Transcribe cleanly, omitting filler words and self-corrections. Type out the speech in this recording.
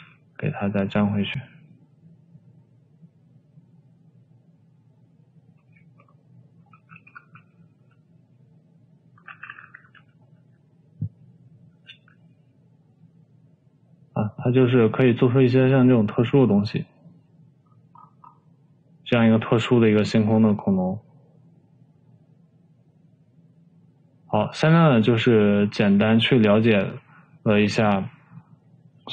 给它再粘回去。它就是可以做出一些像这种特殊的东西，这样一个特殊的一个星空的恐龙。好，现在呢就是简单去了解了一下